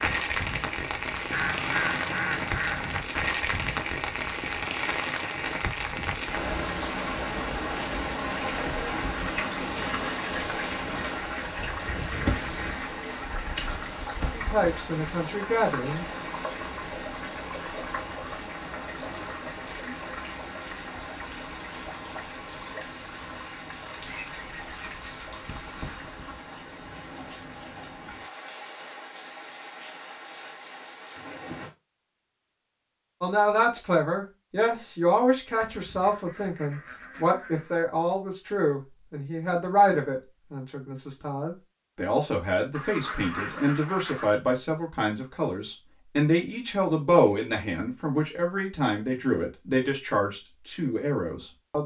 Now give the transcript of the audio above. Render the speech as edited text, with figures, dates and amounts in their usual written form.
Pipes in a country gathering. Well, now that's clever. Yes, you always catch yourself with thinking, what if they all was true, and he had the right of it, answered Mrs. Todd. They also had the face painted and diversified by several kinds of colors, and they each held a bow in the hand from which every time they drew it, they discharged 2 arrows.